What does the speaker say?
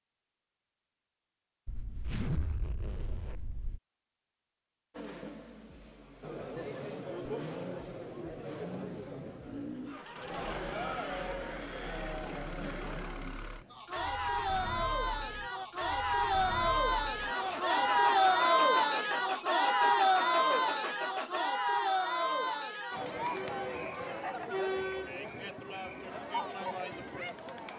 (no speech)